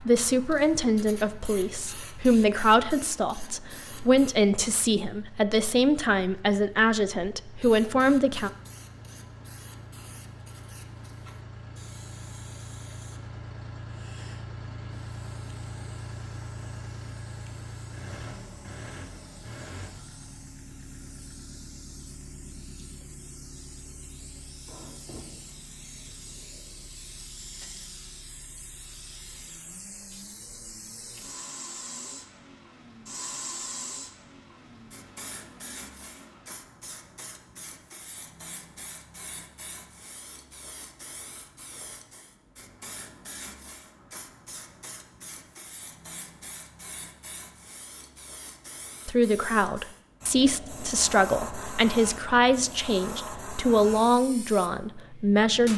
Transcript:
The superintendent of police, whom the crowd had stopped, went in to see him at the same time as an adjutant who informed the captain. Through the crowd, ceased to struggle, and his cries changed to a long-drawn, measured